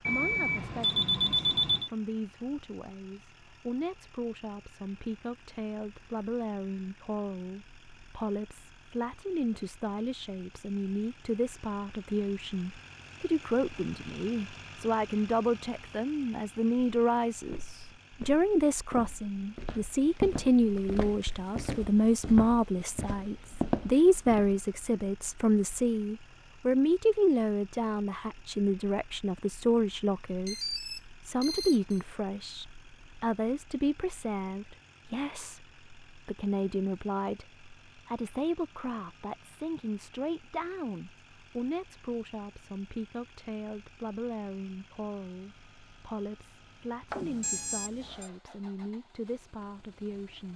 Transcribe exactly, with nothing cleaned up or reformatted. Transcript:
Among other specimens from these waterways, Ornette brought up some peacock-tailed Labellaria coral, polyps flattened into stylish shapes and unique to this part of the ocean. Could you quote them to me, so I can double-check them as the need arises? During this crossing, the sea continually launched us with the most marvellous sights. These various exhibits from the sea were immediately lowered down the hatch in the direction of the storage lockers, some to be eaten fresh, others to be preserved. Yes, the Canadian replied. A disabled craft that's sinking straight down. Ornette brought up some peacock-tailed Labellaria coral, polyps flattened into stylish shapes and unique to this part of the ocean.